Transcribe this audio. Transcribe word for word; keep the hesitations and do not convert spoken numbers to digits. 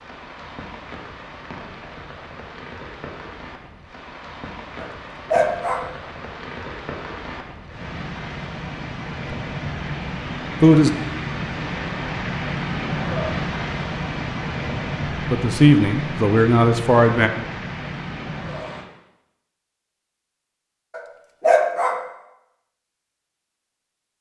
Food is, but this evening, though we're not as far advanced.